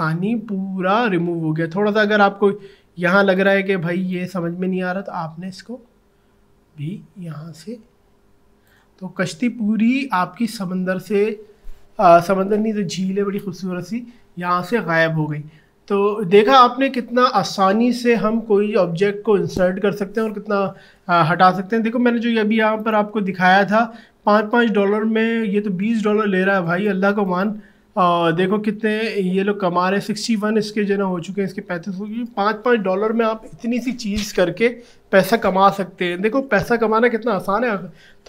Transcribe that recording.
पानी पूरा रिमूव हो गया। थोड़ा सा अगर आपको यहाँ लग रहा है कि भाई ये समझ में नहीं आ रहा, तो आपने इसको भी यहाँ से, तो कश्ती पूरी आपकी समंदर से, समंदर नहीं तो झील है बड़ी खूबसूरत सी, यहाँ से गायब हो गई। तो देखा आपने कितना आसानी से हम कोई ऑब्जेक्ट को इंसर्ट कर सकते हैं और कितना हटा सकते हैं। देखो मैंने जो अभी यहाँ पर आपको दिखाया था $5 में, ये तो $20 ले रहा है भाई, अल्लाह को मान। देखो कितने ये लोग कमा रहे हैं, 61 इसके जो ना हो चुके हैं, इसके 35 हो गए। $5 में आप इतनी सी चीज़ करके पैसा कमा सकते हैं। देखो पैसा कमाना कितना आसान है।